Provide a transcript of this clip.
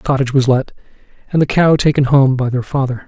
cottage was let, and the cow taken home by their father.